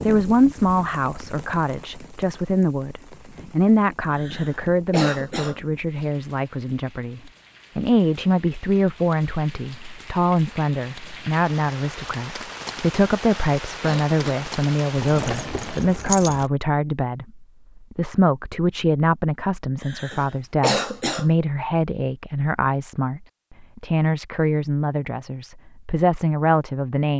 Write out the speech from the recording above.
There was one small house, or cottage, just within the wood, and in that cottage had occurred the murder for which Richard Hare's life was in jeopardy. In age he might be 3 or 4 and 20, tall and slender, an out-and-out aristocrat. They took up their pipes for another whiff when the meal was over, but Miss Carlyle retired to bed. The smoke, to which she had not been accustomed since her father's death, had made her head ache and her eyes smart. Tanners, curriers, and leather dressers, possessing a relative of the name